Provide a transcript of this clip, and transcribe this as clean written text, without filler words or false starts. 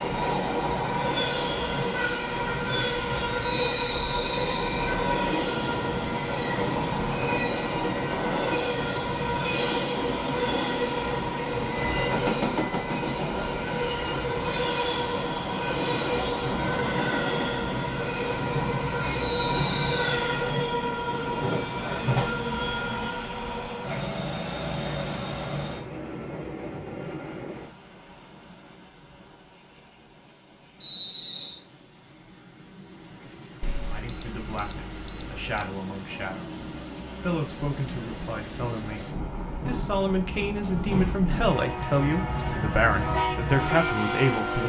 Shadow among shadows. Fellow spoken to replied sullenly, "This Solomon Kane is a demon from hell, I tell you." To the Baron, that their captain was able for the